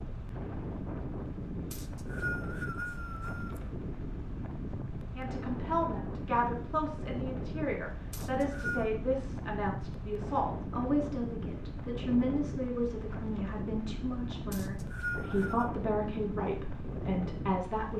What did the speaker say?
and to compel them to gather close in the interior. That is to say, this announced the assault. Always delicate, the tremendous labors of the Crimea had been too much for her. He thought the barricade ripe, and as that was